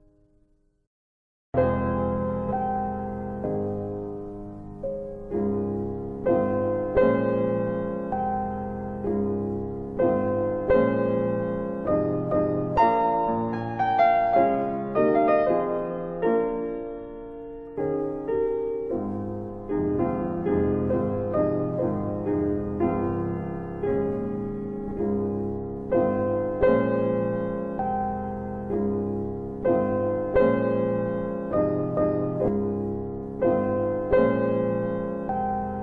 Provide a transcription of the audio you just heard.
(no speech)